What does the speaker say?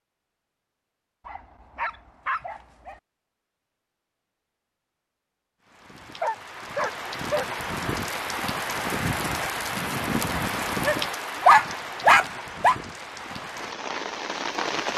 (no speech)